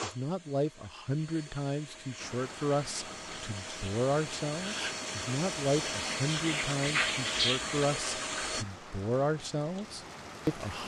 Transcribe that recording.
Is not life 100 times too short for us to bore ourselves? Is not life 100 times too short for us to bore ourselves?